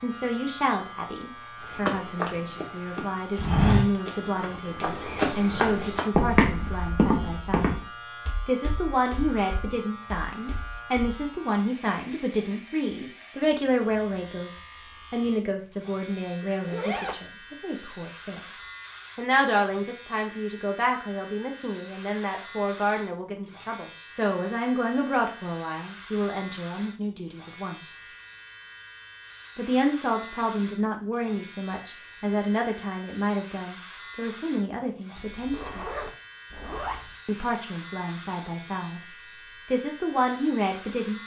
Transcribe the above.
"And so you shall, Tabby," her husband graciously replied, as he removed the blotting paper, and showed the two parchments lying side by side. "This is the one he read but didn't sign, and this is the one he signed but didn't read. The regular railway ghosts. I mean the ghosts of ordinary railway literature. They're very poor things. And now, darlings, it's time for you to go back, or they'll be missing you, and then that poor gardener will get into trouble. So, as I am going abroad for a while, he will enter on his new duties at once." But the unsolved problem did not worry me so much as at another time it might have done. There were so many other things to attend to. Two parchments lying side by side. "This is the one he read but didn't